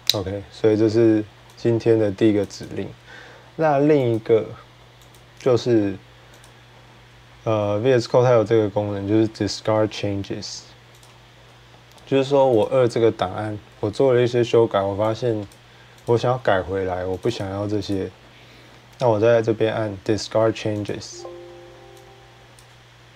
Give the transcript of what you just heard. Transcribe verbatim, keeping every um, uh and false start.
OK， 所以这是今天的第一个指令。那另一个就是，呃 ，V S Code 它有这个功能，就是 discard changes， 就是说我二这个档案，我做了一些修改，我发现我想要改回来，我不想要这些，那我在这边按 discard changes，